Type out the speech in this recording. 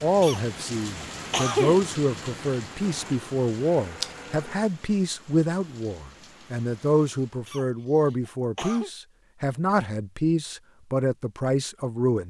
All have seen that those who have preferred peace before war have had peace without war, and that those who preferred war before peace have not had peace, but at the price of ruin.